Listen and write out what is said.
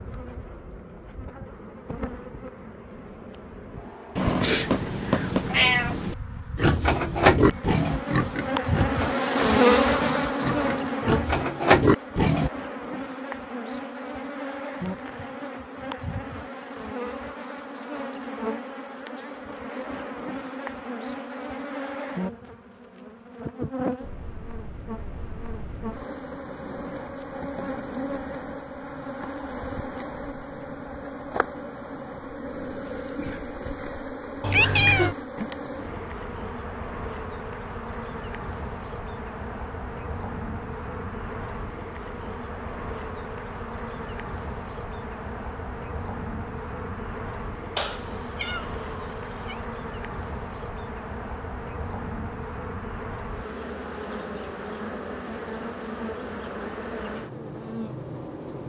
(no speech)